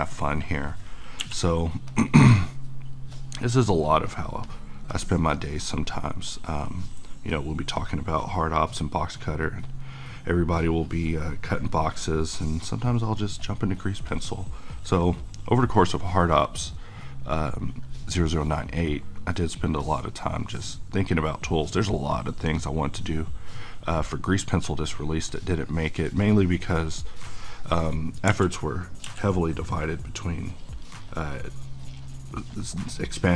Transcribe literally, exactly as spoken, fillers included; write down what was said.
have fun here. So this is a lot of how I spend my days sometimes. Um, you know, we'll be talking about hard ops and box cutter, and everybody will be uh, cutting boxes, and sometimes I'll just jump into grease pencil. So over the course of hard ops um, zero zero nine eight, I did spend a lot of time just thinking about tools. There's a lot of things I want to do uh, for grease pencil this release that didn't make it, mainly because um, efforts were heavily divided between uh, expand